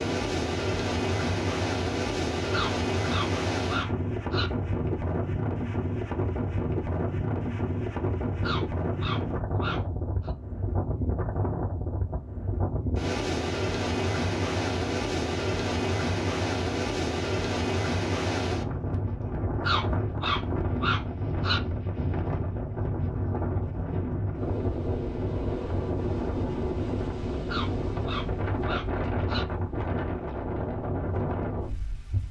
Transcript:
(no speech)